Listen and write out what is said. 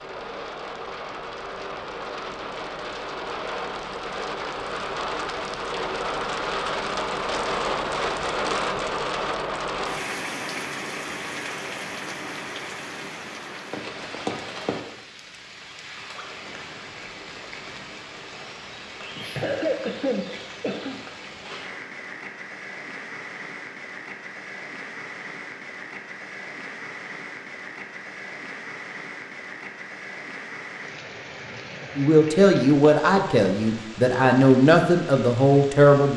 Will tell you what I tell you, that I know nothing of the whole terrible